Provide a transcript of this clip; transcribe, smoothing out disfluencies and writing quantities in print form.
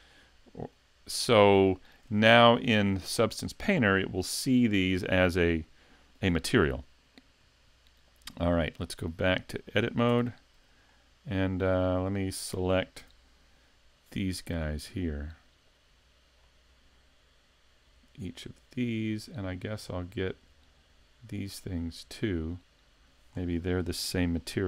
So now in Substance Painter, it will see these as a material. All right, let's go back to edit mode. And let me select these guys here. Each of these, and I guess I'll get these things too. Maybe they're the same material.